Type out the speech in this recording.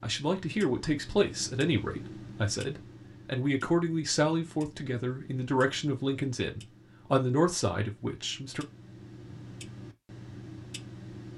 "I should like to hear what takes place, at any rate," I said, and we accordingly sallied forth together in the direction of Lincoln's Inn, on the north side of which Mr.